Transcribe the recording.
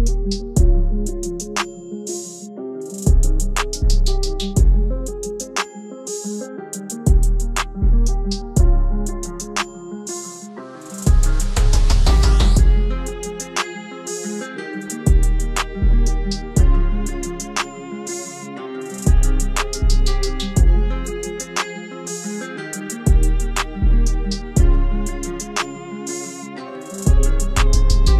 (no speech)